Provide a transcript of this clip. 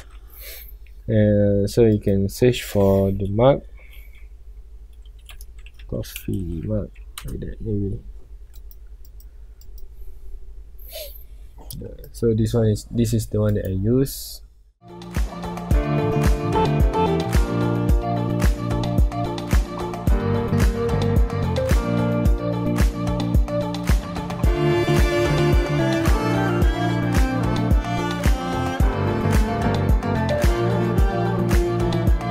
So you can search for the mug, coffee mug, like that maybe. So this is the one that I use.